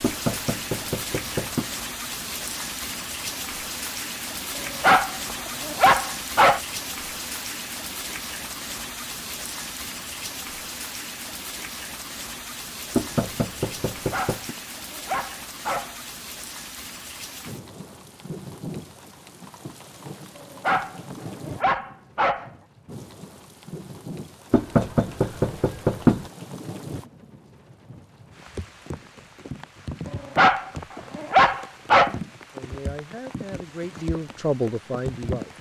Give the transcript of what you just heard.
Great deal of trouble to find you out.